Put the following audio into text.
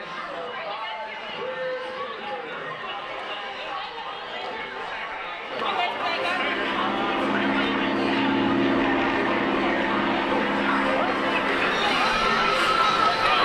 (no speech)